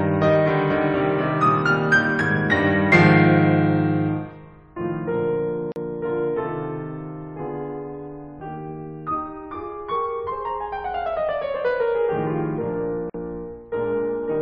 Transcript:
(no speech)